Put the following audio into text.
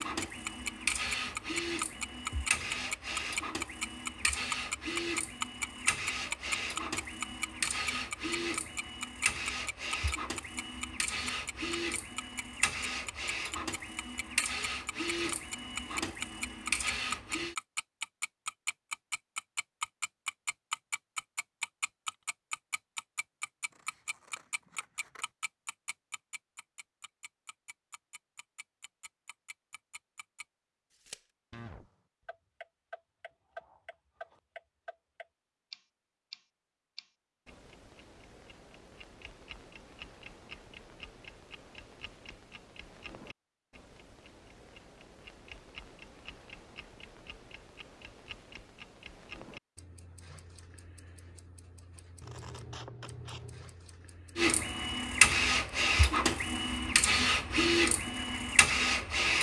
(no speech)